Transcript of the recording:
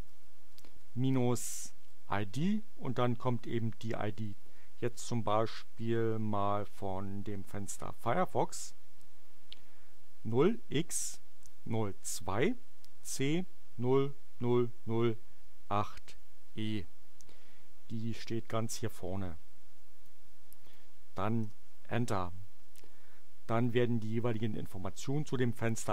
minus ID und dann kommt eben die ID. Jetzt zum Beispiel mal von dem Fenster Firefox 0x02C0008E. Die steht ganz hier vorne. Dann Enter. Dann werden die jeweiligen Informationen zu dem Fenster